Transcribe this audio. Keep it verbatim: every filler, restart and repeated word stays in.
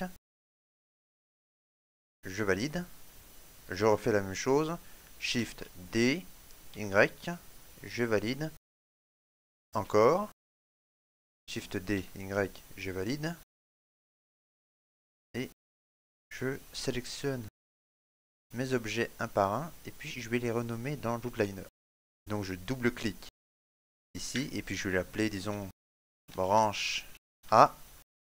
Je valide. Je refais la même chose. Shift D, Y, je valide. Encore. Shift D, Y, je valide. Et je sélectionne mes objets un par un et puis je vais les renommer dans l'outliner. Donc je double-clique ici et puis je vais l'appeler, disons, branche A